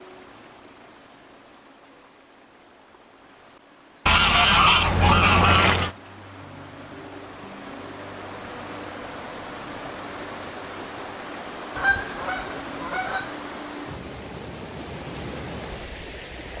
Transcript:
(no speech)